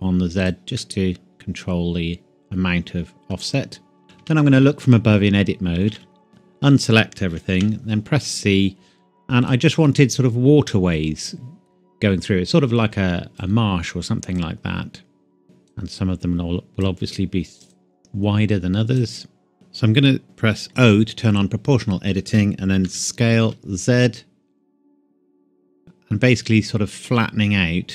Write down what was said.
on the Z just to control the amount of offset. Then I'm going to look from above in edit mode, unselect everything, then press C, and I just wanted sort of waterways going through it, sort of like a marsh or something like that. And some of them will obviously be wider than others. So I'm going to press O to turn on proportional editing and then scale Z, and basically sort of flattening out